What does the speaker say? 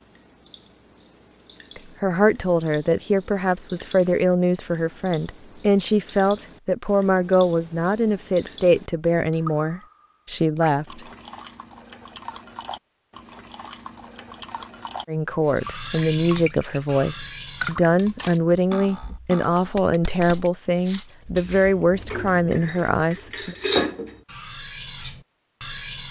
Her heart told her that here perhaps was further ill news for her friend, and she felt that poor Margot was not in a fit state to bear any more. She laughed. Chords and the music of her voice. Done unwittingly, an awful and terrible thing, the very worst crime in her eyes.